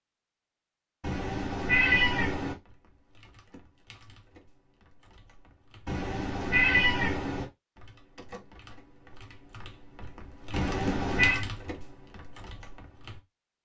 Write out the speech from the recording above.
(no speech)